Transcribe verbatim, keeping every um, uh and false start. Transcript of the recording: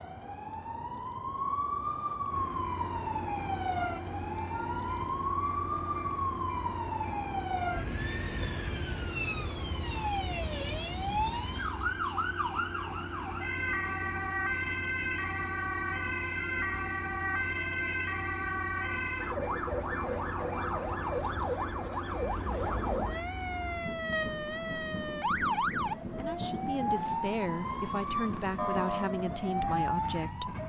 And I should be in despair if I turned back without having attained my object.